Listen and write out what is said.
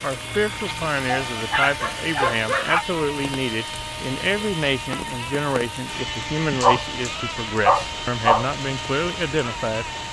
Our spiritual pioneers of the type of Abraham absolutely needed in every nation and generation if the human race is to progress. The term had not been clearly identified